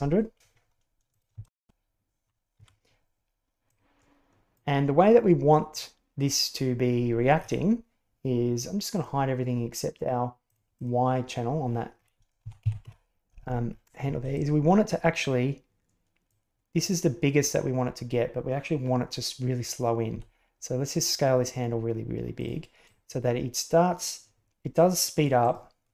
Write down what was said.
600. And the way that we want this to be reacting is, I'm just going to hide everything except our Y channel on that handle there, is we want it to actually, this is the biggest that we want it to get, but we actually want it to really slow in. So let's just scale this handle really, really big so that it does speed up